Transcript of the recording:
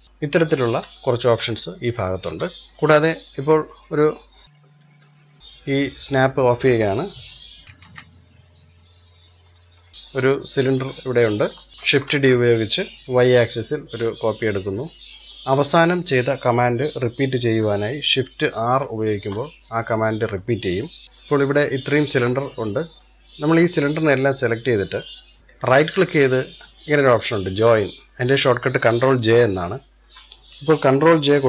ഇത്തരത്തിലുള്ള കുറച്ച് ഓപ്ഷൻസ് ഈ ഭാഗത്തുണ്ട്. കൂടാതെ ഇപ്പോൾ ഈ സ്നാപ്പ് ഓഫ് ചെയ്യുകയാണ്. ഒരു സിലിണ്ടർ ഇവിടെയുണ്ട്. ഷിഫ്റ്റ് ഡി ഉപയോഗിച്ച് Y ആക്സിസിൽ ഒരു കോപ്പി എടുക്കുന്നു. അവസാനം ചെയ്ത കമാൻഡ് റിപ്പീറ്റ് ചെയ്യുവാനായി ഷിഫ്റ്റ് R ഉപയോഗിക്കുമ്പോൾ ആ കമാൻഡ് റിപ്പീറ്റ് ചെയ്യും. ഇപ്പോൾ ഇവിടെ ഇത്രയും സിലിണ്ടർ ഉണ്ട്. നമ്മൾ ഈ സിലിണ്ടറിനെല്ലാം സെലക്ട് ചെയ്തിട്ട് റൈറ്റ് ക്ലിക്ക് ചെയ്ത് ഇങ്ങനെ ഒരു ഓപ്ഷൻ ഉണ്ട്, ജോയിൻ. അതിൻ്റെ ഷോർട്ട് കട്ട് Ctrl J എന്നാണ്. ഇപ്പോൾ Ctrl J